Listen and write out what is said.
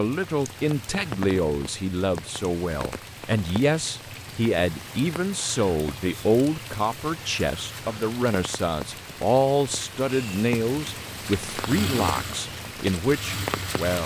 little intaglios he loved so well. And yes, he had even sold the old copper chest of the Renaissance, all studded nails with 3 locks, in which, well,